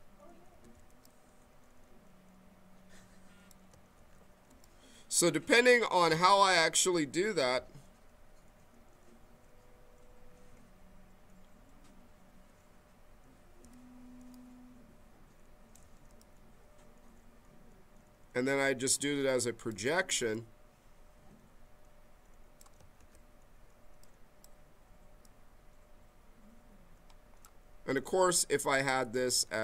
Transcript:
So depending on how I actually do that, and then I just do it as a projection, and of course if I had this